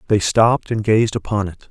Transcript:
They stopped and gazed upon it.